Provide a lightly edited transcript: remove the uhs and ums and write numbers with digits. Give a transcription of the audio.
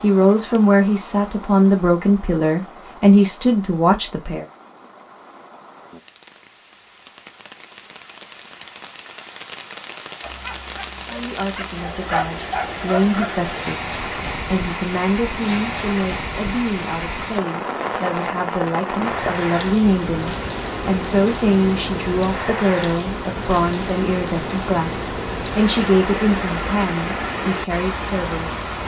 He rose from where he sat upon the broken pillar, and he stood to watch the pair. And the artisan of the gods, named Hephaestus, and he commanded him to make a being out of clay that would have the likeness of a lovely maiden. And so saying, she drew off the girdle of bronze and iridescent glass, and she gave it into his hands, and carried Cerberus.